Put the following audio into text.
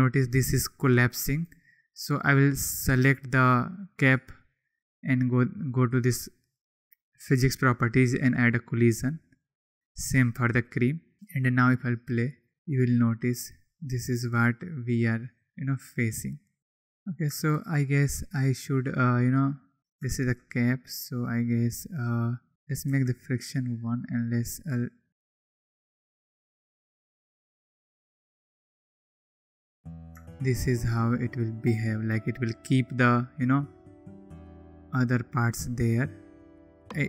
notice this is collapsing. So I will select the cap and go to this physics properties and add a collision. Same for the cream. And now if I play, you will notice this is what we are facing. Okay, so I guess I should this is a cap, so I guess let's make the friction 1 and let's this is how it will behave, like it will keep the other parts there.